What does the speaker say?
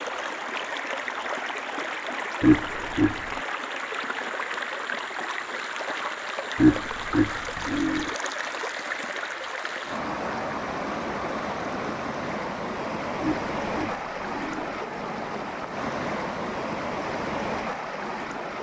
(no speech)